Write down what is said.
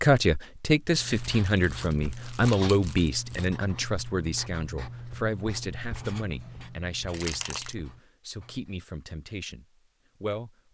Katya, take this 1,500 from me. I'm a low beast and an untrustworthy scoundrel, for I've wasted half the money, and I shall waste this too, so keep me from temptation. Well,